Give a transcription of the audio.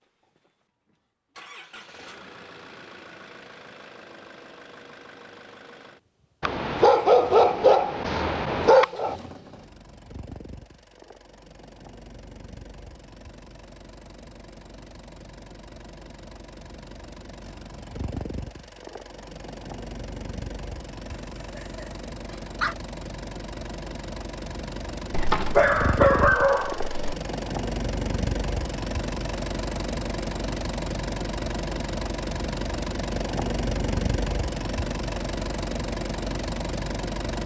(no speech)